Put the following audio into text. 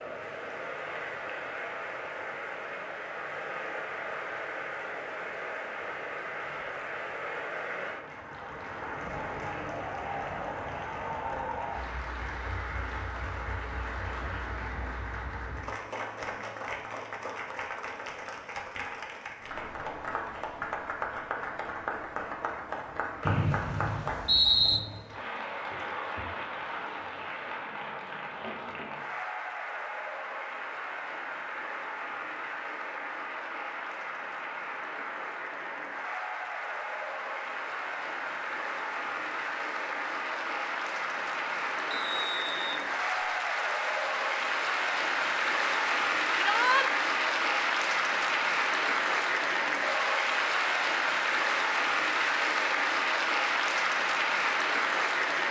(no speech)